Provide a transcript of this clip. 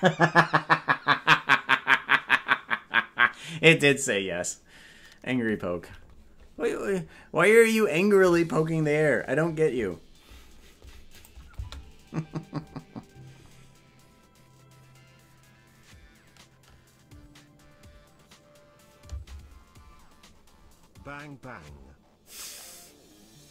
It did say yes. Angry poke. Wait, why are you angrily poking the air? I don't get you. Bang bang.